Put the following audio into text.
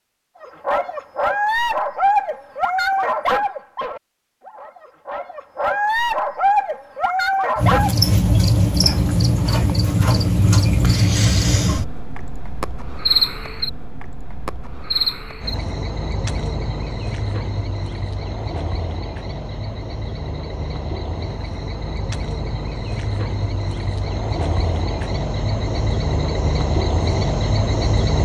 (no speech)